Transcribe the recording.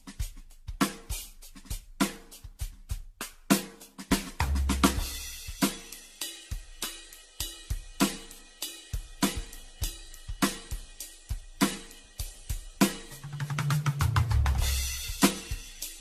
(no speech)